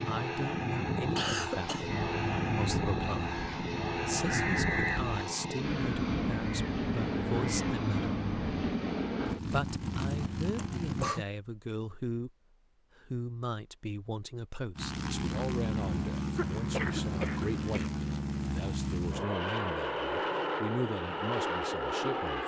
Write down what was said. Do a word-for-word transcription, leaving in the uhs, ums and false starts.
I don't know anything about him, was the reply. But Cecily's quick eyes still noted embarrassment in both voice and manner. But I heard the other day of a girl who... who might be wanting a post. So we all ran on deck. Once we saw a great light, and as there was no land that way, we knew that it must be some ship on